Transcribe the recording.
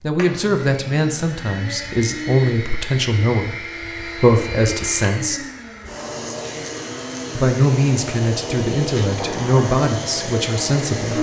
Now we observe that man sometimes is only a potential knower, both as to sense, by no means can it through the intellect know bodies which are sensible,